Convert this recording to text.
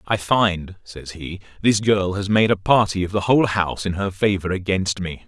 "I find," says he, "this girl has made a party of the whole house in her favor against me.